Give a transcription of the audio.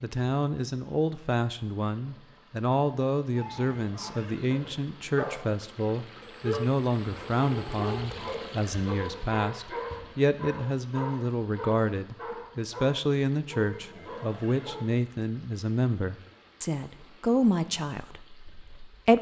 The town is an old-fashioned one, and although the observance of the ancient church festival is no longer frowned upon, as in years past, yet it has been little regarded, especially in the church of which Nathan is a member. Said, "Go, my child."